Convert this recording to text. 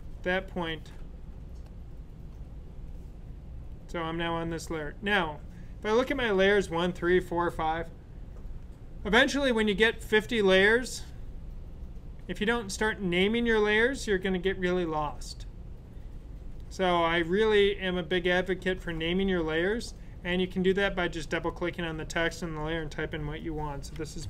that point. So I'm now on this layer. Now, if I look at my layers 1, 3, 4, 5, eventually when you get 50 layers, if you don't start naming your layers, you're going to get really lost. So I really am a big advocate for naming your layers, and you can do that by just double-clicking on the text in the layer and type in what you want. So this is